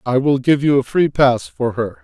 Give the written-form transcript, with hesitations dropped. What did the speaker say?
I will give you a free pass for her.